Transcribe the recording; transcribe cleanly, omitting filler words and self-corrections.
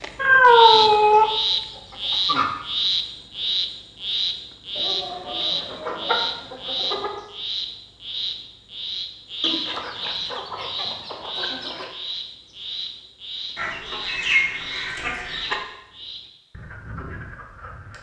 (no speech)